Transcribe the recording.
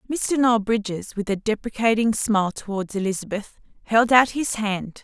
Mr. Noel Bridges, with a deprecating smile towards Elizabeth, held out his hand.